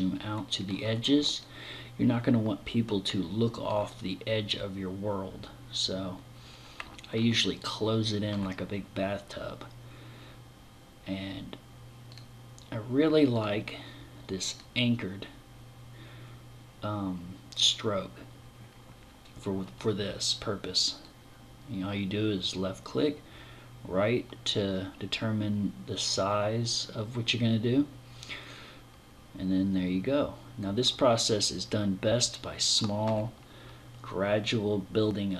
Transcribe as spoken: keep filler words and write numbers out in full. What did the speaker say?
out to the edges. You're not going to want people to look off the edge of your world. So I usually close it in like a big bathtub. And I really like this anchored um, stroke for for this purpose. You know, all you do is left click, right to determine the size of what you're going to do, and then there you go. Now this process is done best by small, gradual building